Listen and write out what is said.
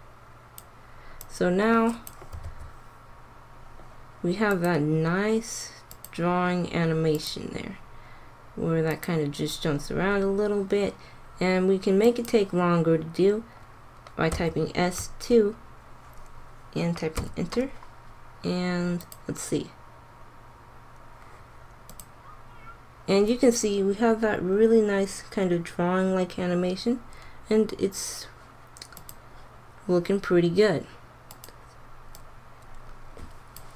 So now we have that nice drawing animation there, where that kind of just jumps around a little bit, and we can make it take longer to do by typing S2 and typing enter. And let's see. And you can see we have that really nice kind of drawing like animation, and it's looking pretty good.